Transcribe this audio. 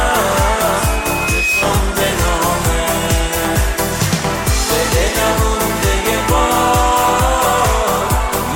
(no speech)